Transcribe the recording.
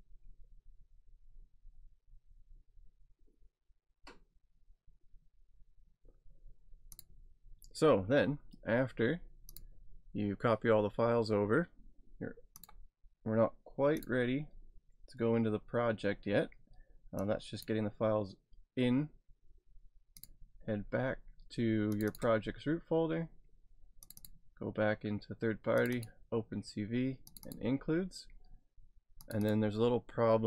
So then, after you copy all the files over, we're not quite ready to go into the project yet. That's just getting the files in. Head back to your project's root folder, go back into third party, OpenCV, and includes, and then there's a little problem